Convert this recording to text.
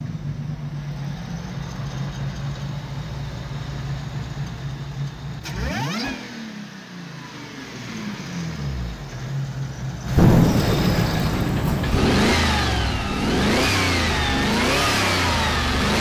(no speech)